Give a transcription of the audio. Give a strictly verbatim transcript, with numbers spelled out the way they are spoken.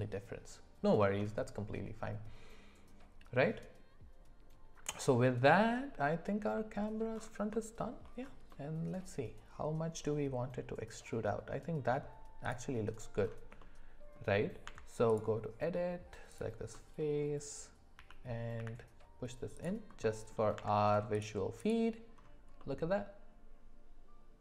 the difference. No worries, that's completely fine, right? So with that, I think our camera's front is done. Yeah, and let's see, how much do we want it to extrude out? I think that actually looks good, right? So go to edit, select this face and push this in just for our visual feed. Look at that.